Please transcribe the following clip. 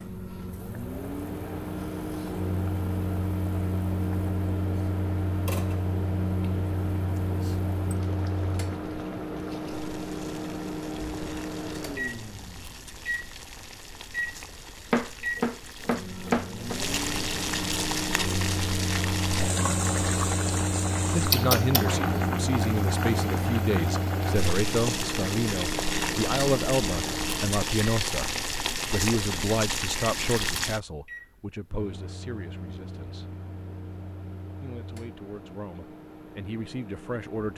Not hinder Caesar from seizing in the space of a few days Cerreto, Scarlino, the Isle of Elba, and La Pianosa, but he was obliged to stop short of the castle, which opposed a serious resistance. On its way towards Rome, and he received a fresh order